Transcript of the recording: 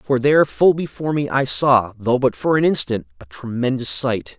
For there full before me I saw, though but for an instant, a tremendous sight.